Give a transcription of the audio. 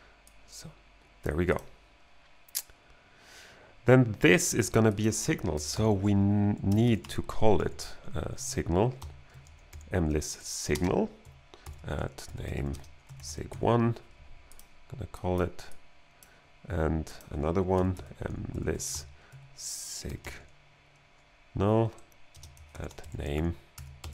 So there we go. Then this is going to be a signal, so we need to call it signal, mlist signal at name sig1. I'm going to call it, and another one mlist signal at name